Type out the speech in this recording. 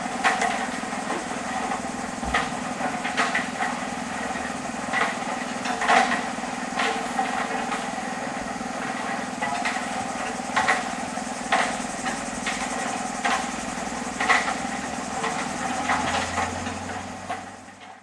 (no speech)